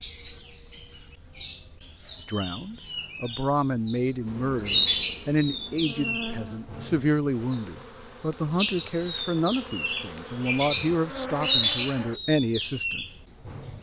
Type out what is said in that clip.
Drowned, a Brahmin maiden murdered, and an aged peasant severely wounded. But the hunter cares for none of these things and will not hear of stopping to render any assistance.